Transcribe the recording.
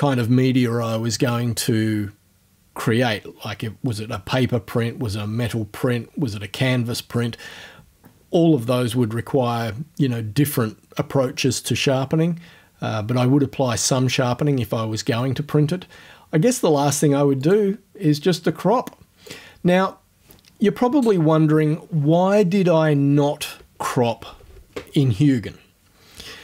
kind of media I was going to create. Like, was it a paper print? Was it a metal print? Was it a canvas print? All of those would require, you know, different approaches to sharpening, but I would apply some sharpening if I was going to print it. I guess the last thing I would do is just a crop. Now, you're probably wondering, why did I not crop in Hugin?